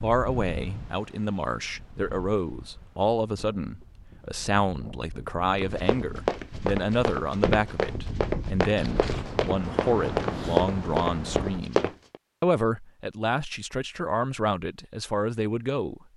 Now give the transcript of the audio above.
Far away, out in the marsh, there arose, all of a sudden, a sound like the cry of anger, then another on the back of it, and then one horrid, long-drawn scream. However, at last she stretched her arms round it as far as they would go,